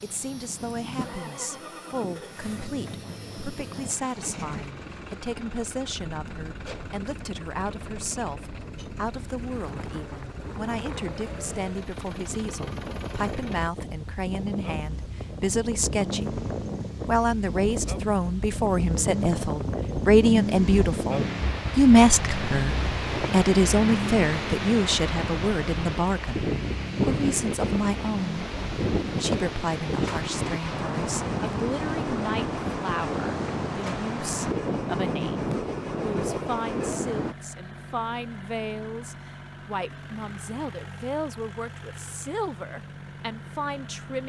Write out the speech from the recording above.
It seemed as though a happiness, full, complete, perfectly satisfying, had taken possession of her and lifted her out of herself, out of the world even. When I entered, Dick was standing before his easel, pipe in mouth and crayon in hand, busily sketching, while on the raised throne before him sat Ethel, radiant and beautiful. "You masked her, and it is only fair that you should have a word in the bargain." "For reasons of my own," she replied in a harsh, strained voice. "A glittering night flower, the use of a name, whose fine silks and fine veils, why, Mademoiselle, their veils were worked with silver, and fine trimming